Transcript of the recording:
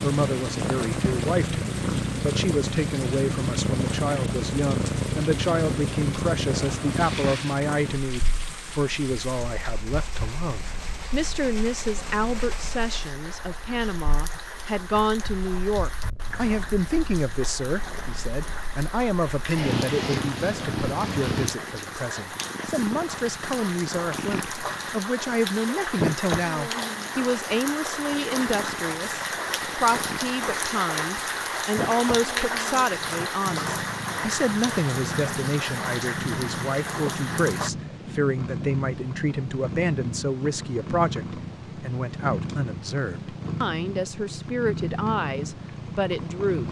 Her mother was a very dear wife to me, but she was taken away from us when the child was young, and the child became precious as the apple of my eye to me, for she was all I had left to love. Mr. and Mrs. Albert Sessions of Panama had gone to New York. I have been thinking of this, sir, he said, and I am of opinion that it would be best to put off your visit for the present. Some monstrous calumnies are afloat, of which I have known nothing until now. He was aimlessly industrious, crafty but kind, and almost quixotically honest. He said nothing of his destination either to his wife or to Grace, fearing that they might entreat him to abandon so risky a project, and went out unobserved. Kind as her spirited eyes, but it drew.